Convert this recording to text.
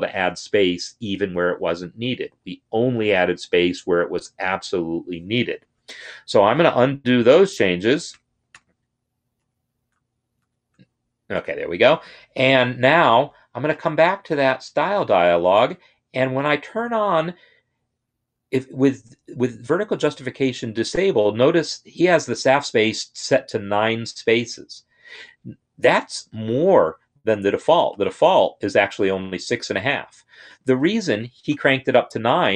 add space even where it wasn't needed. We only added space where it was absolutely needed. So I'm going to undo those changes. Okay, there we go. And now I'm going to come back to that style dialog, and when I turn on, with vertical justification disabled, notice he has the staff space set to 9 spaces. That's more than the default. The default is actually only 6.5. The reason he cranked it up to 9